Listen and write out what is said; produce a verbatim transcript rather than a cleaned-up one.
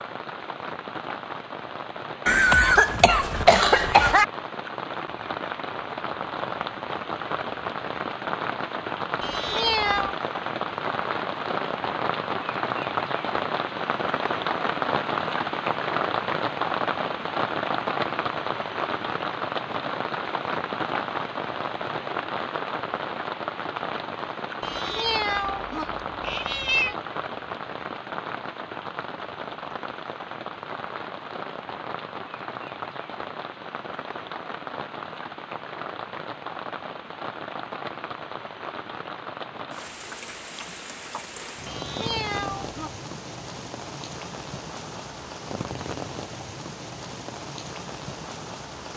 (no speech)